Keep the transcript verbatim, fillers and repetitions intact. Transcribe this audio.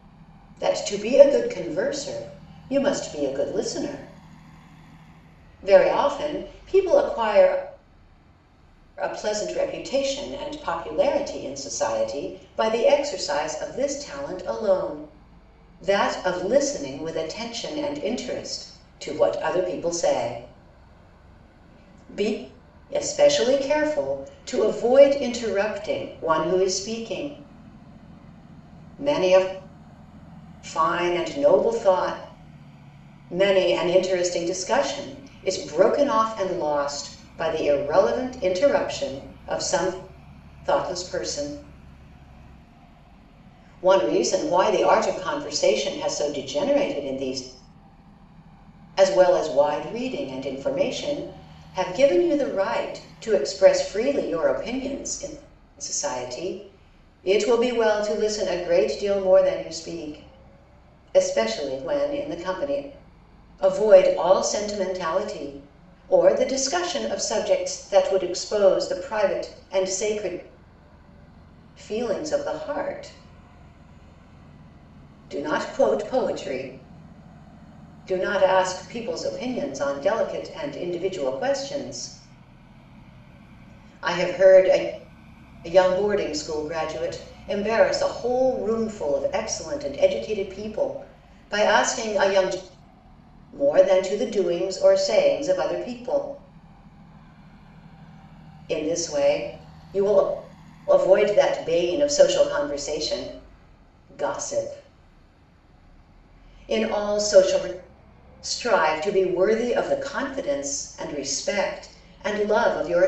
that to be a good converser, you must be a good listener. Very often, people acquire a pleasant reputation and popularity in society by the exercise of this talent alone, that of listening with attention and interest to what other people say. Be especially careful to avoid interrupting one who is speaking. Many a fine and noble thought, many an interesting discussion is broken off and lost by the irrelevant interruption of some thoughtless person. One reason why the art of conversation has so degenerated in these, as well as wide reading and information, have given you the right to express freely your opinions in society, it will be well to listen a great deal more than you speak, especially when in the company. Avoid all sentimentality, or the discussion of subjects that would expose the private and sacred feelings of the heart. Do not quote poetry. Do not ask people's opinions on delicate and individual questions. I have heard a, a young boarding school graduate embarrass a whole roomful of excellent and educated people by asking a young more than to the doings or sayings of other people. In this way, you will avoid that bane of social conversation, gossip. In all social, strive to be worthy of the confidence and respect and love of your